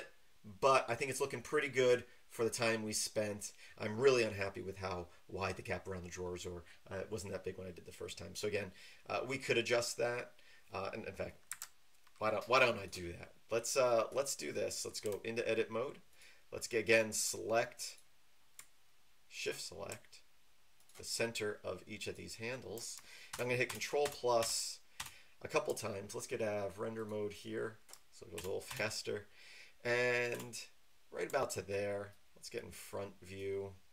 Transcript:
but I think it's looking pretty good for the time we spent. I'm really unhappy with how wide the gap around the drawers, or it wasn't that big when I did the first time. So again, we could adjust that. And in fact, why don't I do that? Let's do this. Let's go into edit mode. Let's again select, shift select the center of each of these handles. I'm going to hit Control plus a couple times. Let's get out of render mode here so it goes a little faster. And right about to there, let's get in front view.